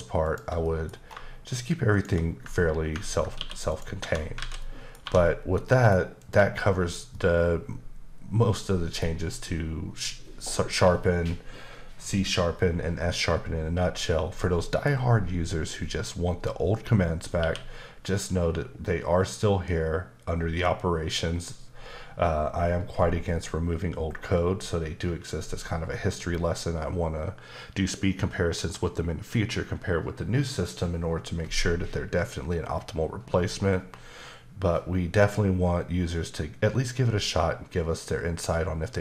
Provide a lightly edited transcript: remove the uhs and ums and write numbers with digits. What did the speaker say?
part, I would just keep everything fairly self-contained. But with that covers most of the changes to sharpen, C sharpen, and S sharpen in a nutshell. For those die-hard users who just want the old commands back, just know that they are still here under the operations. I am quite against removing old code, so they do exist as kind of a history lesson. I want to do speed comparisons with them in the future, compared with the new system, in order to make sure that they're definitely an optimal replacement. But we definitely want users to at least give it a shot and give us their insight on if they